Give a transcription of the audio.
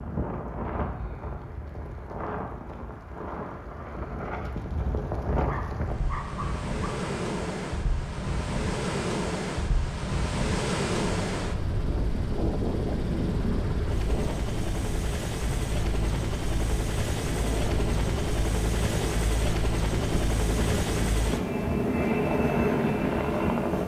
(no speech)